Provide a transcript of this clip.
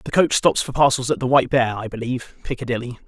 The coach stops for parcels at the White Bear, I believe, Piccadilly.